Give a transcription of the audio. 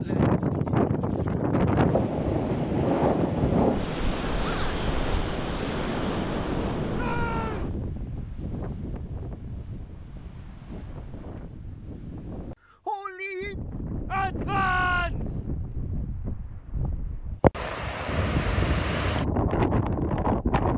Holy advance!